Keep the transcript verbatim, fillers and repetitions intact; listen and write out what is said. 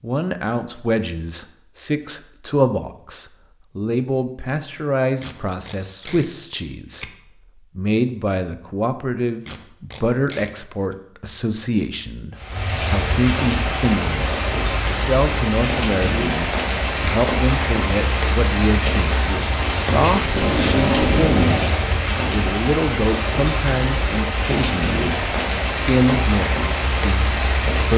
one ounce wedges, six to a box, labeled pasteurized processed Swiss cheese, made by the Cooperative Butter Export Association, Helsinki, Finland, to sell to North Americans to help them forget what real cheese is. Soft, cheap, homemade, with a little goat sometimes and occasionally, skimmed milk.